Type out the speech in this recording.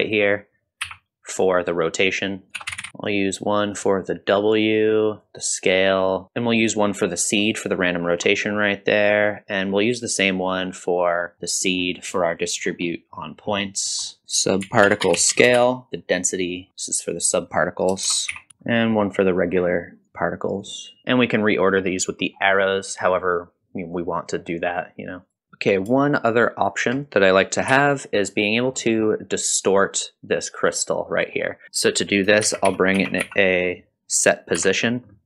here for the rotation. We'll use one for the W, the scale, and we'll use one for the seed for the random rotation right there. And we'll use the same one for the seed for our distribute on points. Subparticle scale, the density, this is for the subparticles, and one for the regular particles. And we can reorder these with the arrows, however we want to do that, you know. Okay, one other option that I like to have is being able to distort this crystal right here. So to do this, I'll bring in a set position,